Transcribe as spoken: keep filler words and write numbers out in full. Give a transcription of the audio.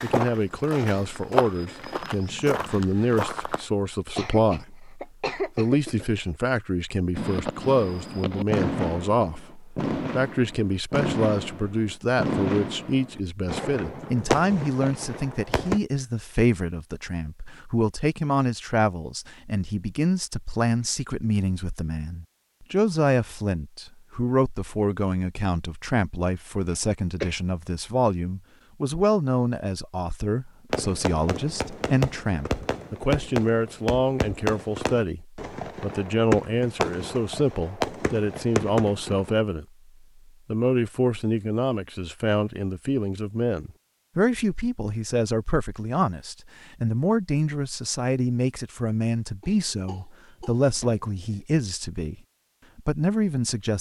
We can have a clearinghouse for orders and ship from the nearest source of supply. The least efficient factories can be first closed when demand falls off. Factories can be specialized to produce that for which each is best fitted. In time, he learns to think that he is the favorite of the tramp, who will take him on his travels, and he begins to plan secret meetings with the man. Josiah Flint, who wrote the foregoing account of tramp life for the second edition of this volume, was well known as author, sociologist, and tramp. The question merits long and careful study, but the general answer is so simple that it seems almost self-evident. The motive force in economics is found in the feelings of men. Very few people, he says, are perfectly honest, and the more dangerous society makes it for a man to be so, the less likely he is to be. But never even suggests